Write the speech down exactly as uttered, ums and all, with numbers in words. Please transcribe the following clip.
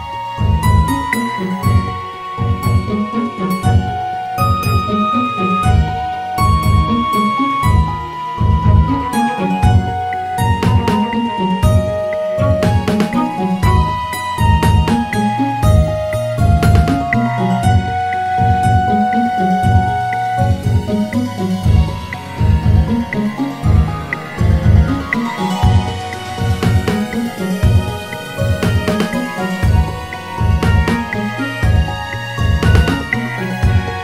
(no speech)